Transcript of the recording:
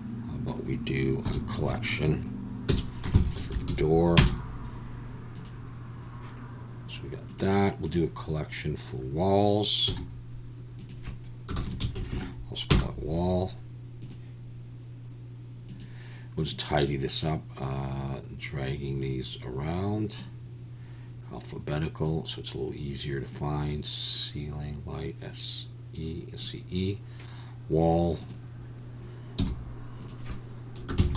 How about we do a collection for door? So we got that. We'll do a collection for walls. I'll just call it wall. We'll just tidy this up, dragging these around. Alphabetical, so it's a little easier to find. Ceiling light, SCE, wall.